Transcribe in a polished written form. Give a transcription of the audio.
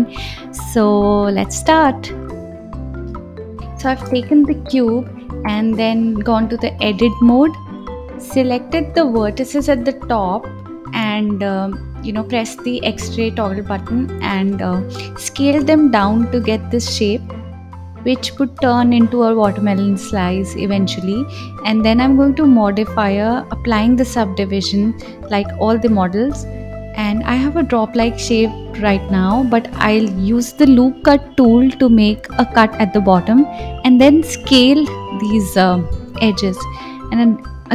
So let's start. So I've taken the cube and then gone to the edit mode, selected the vertices at the top and press the X-ray toggle button and scale them down to get this shape, which could turn into a watermelon slice eventually. And then I'm going to modifier, applying the subdivision like all the models. And I have a drop-like shape right now, but I'll use the loop cut tool to make a cut at the bottom and then scale these edges. And then